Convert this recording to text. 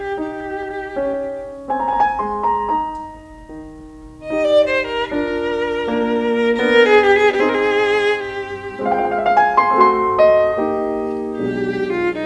(no speech)